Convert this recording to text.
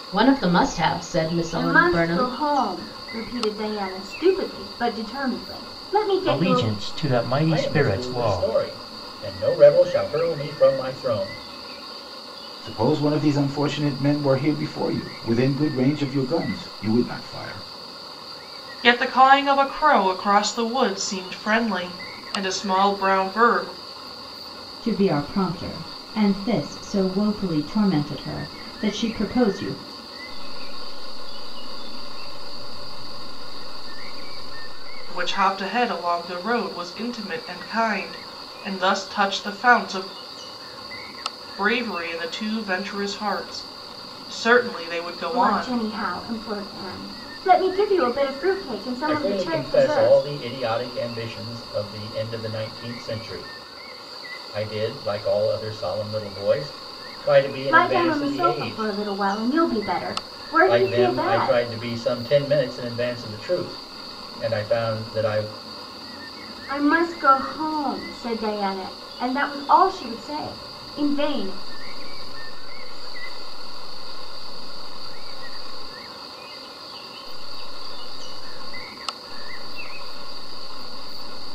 One of the must-haves, said Miss Ellen Burnham. Go home, repeated Diana stupidly, but determinedly. Let me get allegiance to that mighty spirit's law. Story, and no rebel shall hurl me from my throne. Suppose one of these unfortunate men were here before you, within good range of your guns. You would not fire. Yet the cawing of a crow across the woods seemed friendly, and a small brown bird to be our prompter, and this so woefully tormented her that she proposed you. Which hopped ahead along the road was intimate and kind, and thus touched the founts of bravery in the two venturous hearts. Certainly they would go on. Anyhow, implored Anne. Let me give you a bit of fruitcake and some of the cherry preserves. I confess all the idiotic ambitions of the end of the 19th century. I did, like all other solemn little boys, try to be in advance of the age. Lie down on the sofa for a little while and you'll be better. Where do you feel bad? I tried to be some 10 minutes in advance of the truth, and I found that I must go home, said Diana, and that was all she would say. In vain.